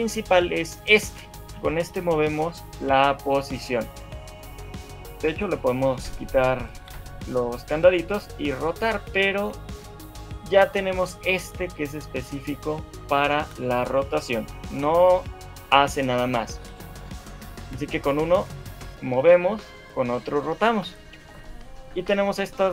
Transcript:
principal es este. Con este movemos la posición. De hecho, le podemos quitar los candaditos y rotar, pero ya tenemos este que es específico para la rotación. No hace nada más. Así que con uno movemos, con otro rotamos. Y tenemos estas